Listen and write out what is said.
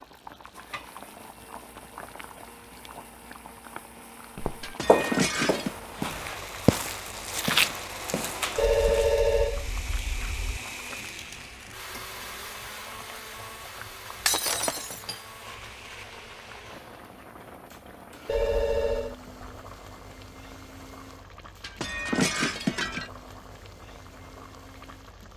(no speech)